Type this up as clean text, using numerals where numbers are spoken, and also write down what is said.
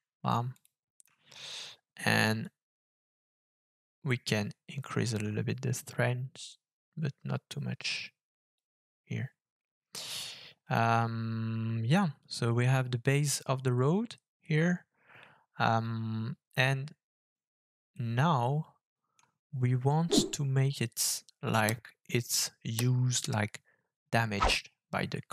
And we can increase a little bit the strength, but not too much here. Yeah, so we have the base of the road here. And now we want to make it like it's used, like damaged by the